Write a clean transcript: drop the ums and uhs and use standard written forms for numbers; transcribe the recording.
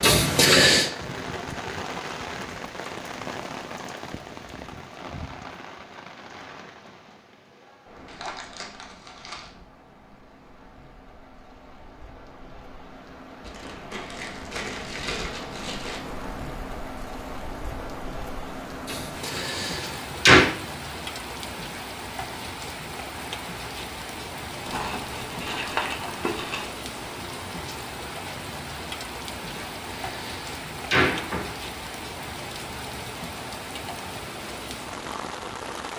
(no speech)